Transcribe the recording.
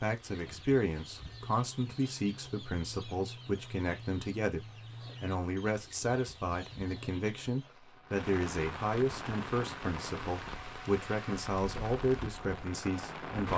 facts of experience, constantly seeks the principles which connect them together, and only rests satisfied in the conviction that there is a highest and first principle which reconciles all their discrepancies and